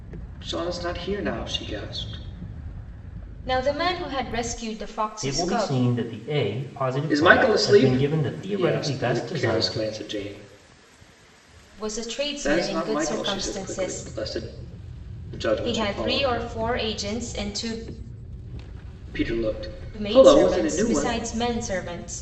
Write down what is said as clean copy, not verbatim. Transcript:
Shauna's not here now, she gasped. Now the man who had rescued the fox's cub... It will be seen that the A positive is Michael asleep? Has been given the theoretically best design glance at Jane. Was a tradesman in good Michael, circumstances. He had 3 or 4 agents and 2... Peter looked. Maid servants besides men servants.